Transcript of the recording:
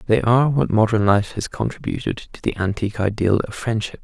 They are what modern life has contributed to the antique ideal of friendship.